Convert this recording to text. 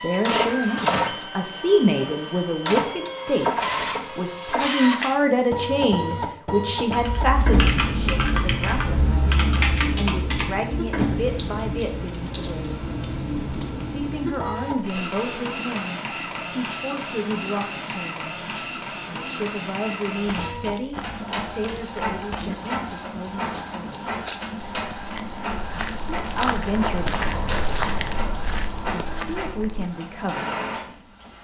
There, sure enough, a sea maiden with a wicked face was tugging hard at a chain which she had fastened to the ship with a grappling hook, and was dragging it bit by bit beneath the waves. Seizing her arms in both his hands, he forced her to drop the chain. The ship above remained steady, the sailors were able gently to throw her astern. I'll venture to pause and see if we can recover